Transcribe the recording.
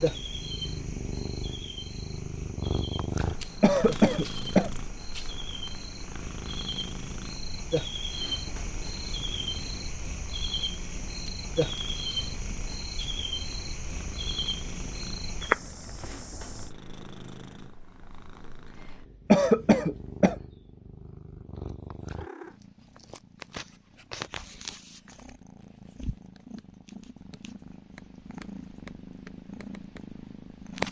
(no speech)